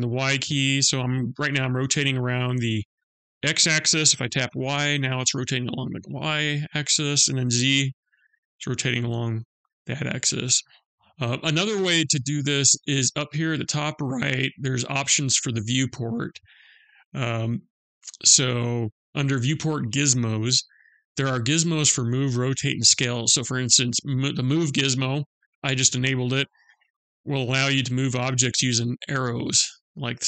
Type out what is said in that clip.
the Y key. So right now I'm rotating around the X axis. If I tap Y, now it's rotating along the Y axis, and then Z, it's rotating along that axis. Another way to do this is up here at the top right, there's options for the viewport. So under viewport gizmos, there are gizmos for move, rotate, and scale. So for instance, the move gizmo, I just enabled it, will allow you to move objects using arrows like